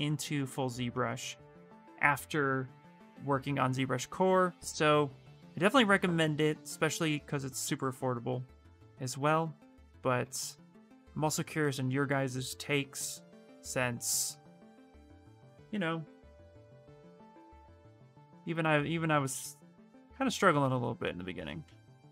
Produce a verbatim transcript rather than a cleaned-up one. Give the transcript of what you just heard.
into full ZBrush after working on ZBrush Core, so I definitely recommend it, especially because it's super affordable as well. But I'm also curious on your guys' takes, since, you know, even I even I was kind of struggling a little bit in the beginning.